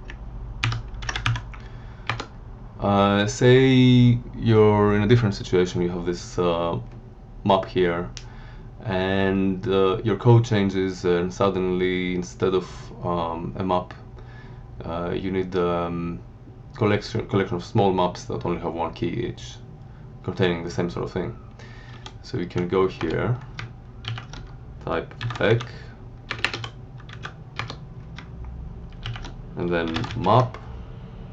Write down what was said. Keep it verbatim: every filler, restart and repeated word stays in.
Uh, say you're in a different situation. You have this uh, map here, and uh, your code changes, and suddenly instead of um, a map, uh, you need a um, collection collection of small maps that only have one key each, containing the same sort of thing. So you can go here, type vec, and then map,